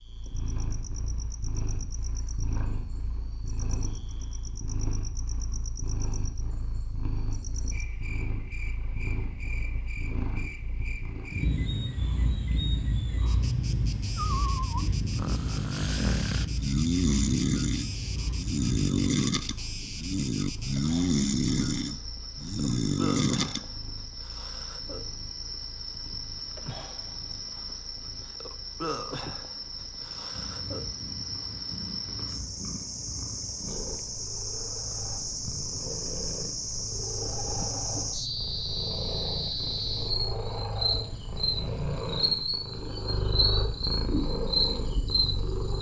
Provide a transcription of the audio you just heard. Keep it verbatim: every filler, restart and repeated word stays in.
(no speech)